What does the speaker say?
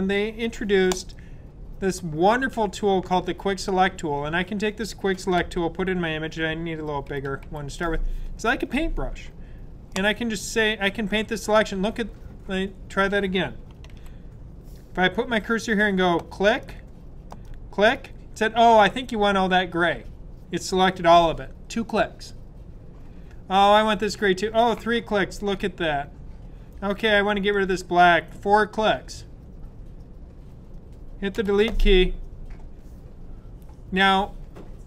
they introduced this wonderful tool called the Quick Select tool. And I can take this Quick Select tool, put it in my image, and I need a little bigger one to start with. It's like a paintbrush. And I can just say, I can paint this selection. Look at, let me try that again. If I put my cursor here and go click, click, it said, oh, I think you want all that gray. It selected all of it. 2 clicks. Oh, I want this gray too. Oh, 3 clicks. Look at that. Okay, I want to get rid of this black. 4 clicks. Hit the delete key. Now,